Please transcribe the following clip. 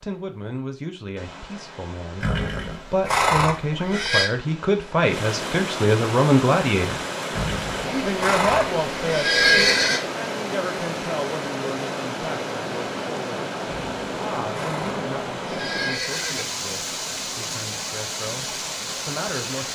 Tin Woodman was usually a peaceful man, but when occasion required, he could fight as fiercely as a Roman gladiator. Even your heart won't fit. You never can tell whether you're looking backward or forward. Then you would not be associated with, returned Jethro. The matter is more